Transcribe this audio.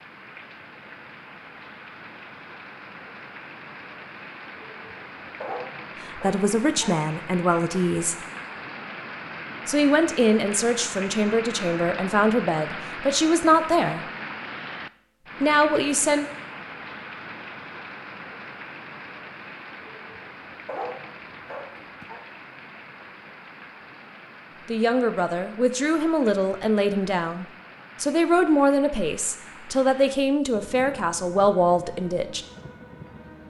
that was a rich man and well at ease. So he went in and searched from chamber to chamber and found her bed, but she was not there. Now will you send... The younger brother withdrew him a little and laid him down. So they rode more than a pace, till that they came to a fair castle well walled and ditched.